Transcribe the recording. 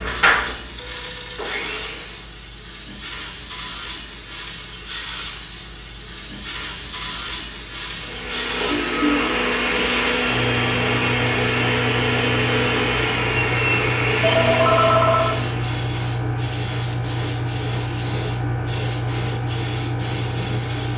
(no speech)